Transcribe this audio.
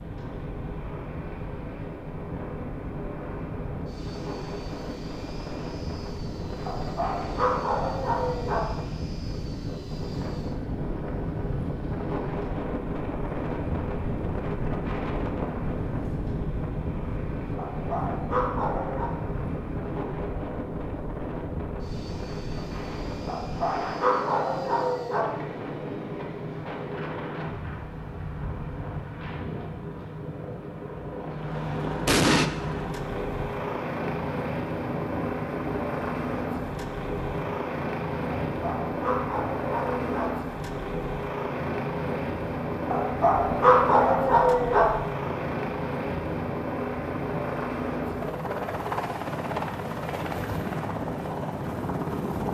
(no speech)